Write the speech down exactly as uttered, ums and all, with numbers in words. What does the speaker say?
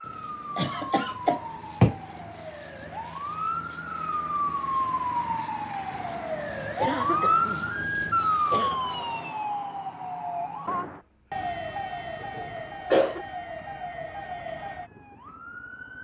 (no speech)